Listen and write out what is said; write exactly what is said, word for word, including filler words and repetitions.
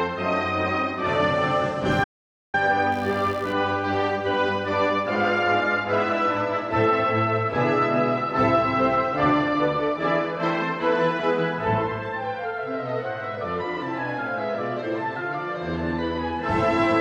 (no speech)